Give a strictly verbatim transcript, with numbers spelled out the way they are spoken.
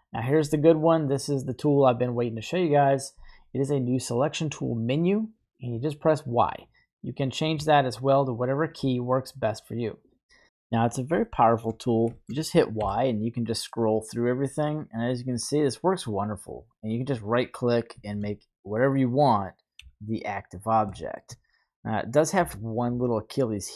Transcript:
Now here's the good one. This is the tool I've been waiting to show you guys. It is a new selection tool menu, and you just press Y. You can change that as well to whatever key works best for you. Now it's a very powerful tool. You just hit Y and you can just scroll through everything. And as you can see, this works wonderful. And you can just right click and make whatever you want the active object. Now it does have one little Achilles